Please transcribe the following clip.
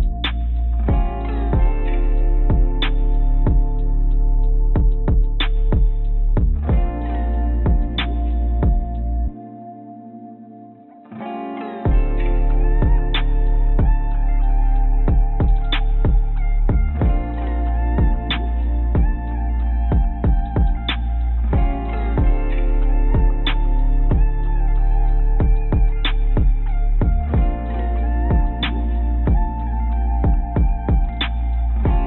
(no speech)